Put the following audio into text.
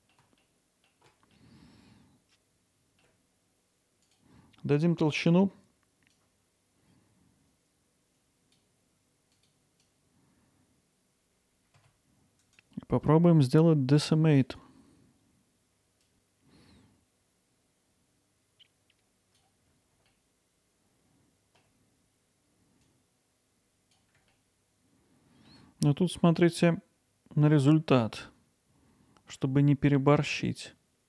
Дадим толщину. И попробуем сделать decimate. Но тут смотрите на результат, чтобы не переборщить.